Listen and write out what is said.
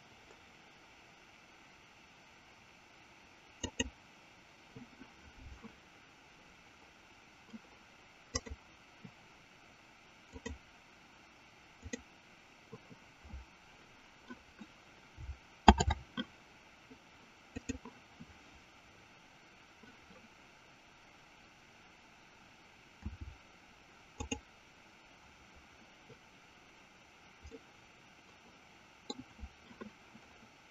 (no speech)